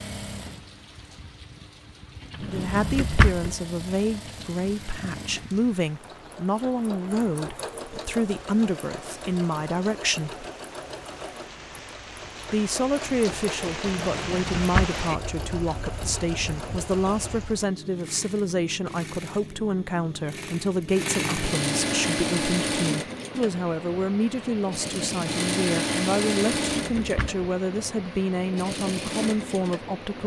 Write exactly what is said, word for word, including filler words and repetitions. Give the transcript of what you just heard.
It had the appearance of a vague grey patch moving, not along the road, but through the undergrowth in my direction. The solitary official who but waited my departure to lock up the station was the last representative of civilization I could hope to encounter until the gates of Uplands should be opened to me. Others, however, were immediately lost to sight in the rear, and I was left to conjecture whether this had been a not uncommon form of optical